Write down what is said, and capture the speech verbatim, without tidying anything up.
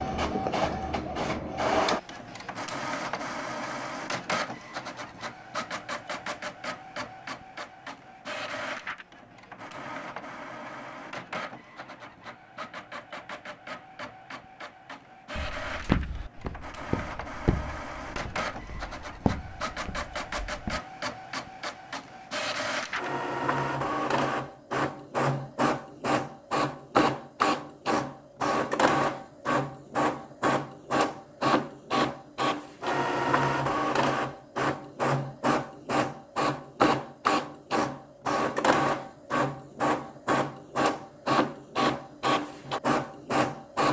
(no speech)